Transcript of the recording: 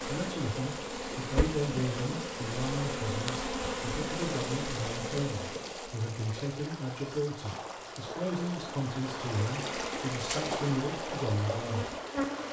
Innanzitutto, il paese è debole e non ha monopoli e tutte le donne vanno a pregio. Durante i secoli maggiordosi, the Squires and his country's theory is the Stadtgründer John I.